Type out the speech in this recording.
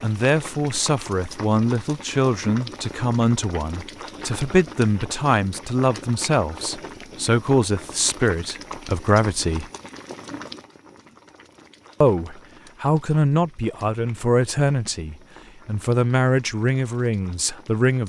and therefore suffereth one little children to come unto one, to forbid them betimes to love themselves. So causeth the spirit of gravity. Oh, how can I not be ardent for eternity, and for the marriage ring of rings, the ring of